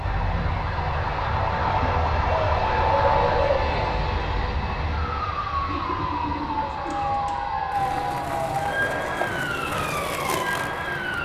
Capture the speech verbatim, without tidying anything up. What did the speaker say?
(no speech)